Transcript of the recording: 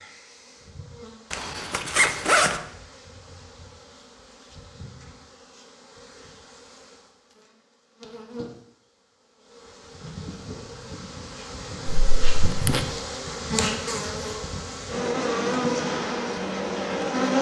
(no speech)